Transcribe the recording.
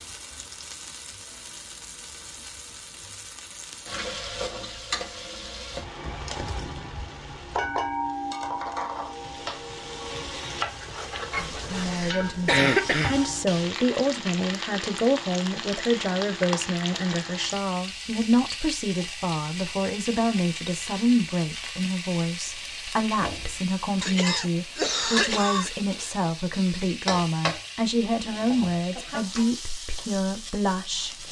And so the old woman had to go home with her jar of rosemary under her shawl. She had not proceeded far before Isabel noted a sudden break in her voice, a lapse in her continuity, which was in itself a complete drama, and she heard her own words, a deep, pure blush